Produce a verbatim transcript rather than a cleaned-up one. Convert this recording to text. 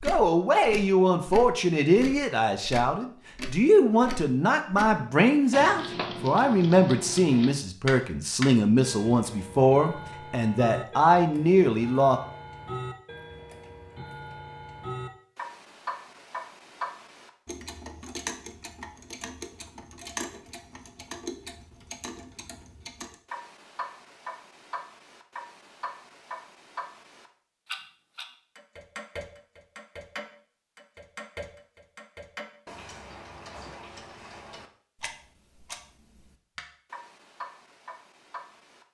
"Go away, you unfortunate idiot," I shouted. "Do you want to knock my brains out?" For I remembered seeing Missus Perkins sling a missile once before, and that I nearly lost.